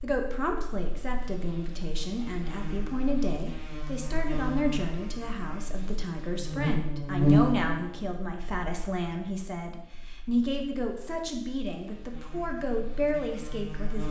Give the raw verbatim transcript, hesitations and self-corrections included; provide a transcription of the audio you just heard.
The goat promptly accepted the invitation, and at the appointed day, they started on their journey to the house of the tiger's friend. "I know now who killed my fattest lamb," he said, and he gave the goat such a beating that the poor goat barely escaped with his